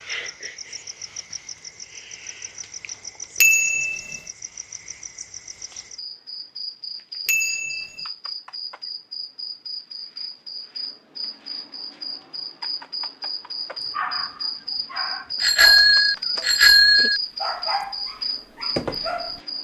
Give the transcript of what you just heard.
(no speech)